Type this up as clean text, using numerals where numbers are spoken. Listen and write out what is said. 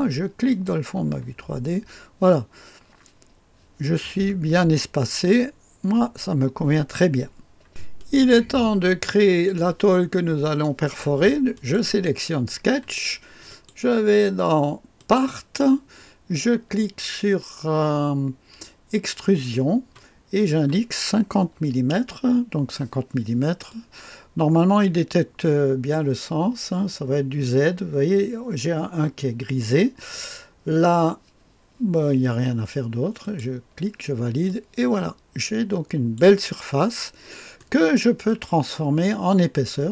Je clique dans le fond de ma vue 3D. Voilà. Je suis bien espacé. Moi, ça me convient très bien. Il est temps de créer la tôle que nous allons perforer. Je sélectionne Sketch. Je vais dans Part. Je clique sur Extrusion. Et j'indique 50 mm. Donc 50 mm. Normalement, il détecte bien le sens, hein, ça va être du Z. Vous voyez, j'ai un qui est grisé. Là, il n'y a rien à faire d'autre. Je clique, je valide, et voilà. J'ai donc une belle surface que je peux transformer en épaisseur.